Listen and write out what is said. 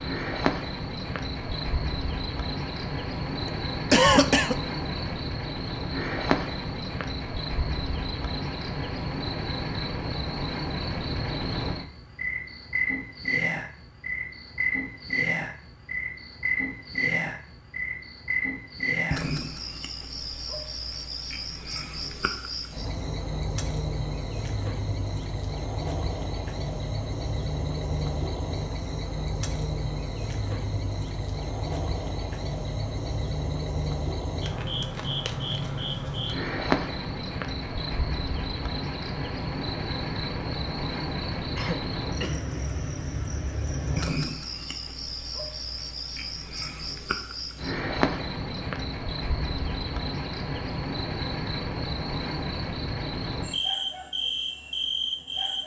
(no speech)